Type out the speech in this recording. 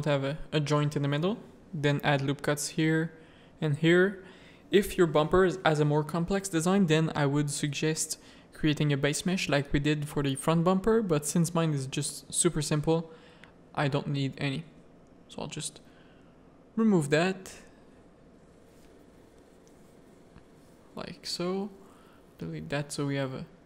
have a joint in the middle, then add loop cuts here and here. If your bumper has a more complex design, then I would suggest creating a base mesh like we did for the front bumper, but since mine is just super simple, I don't need any. So I'll just remove that, like so. Delete that so we have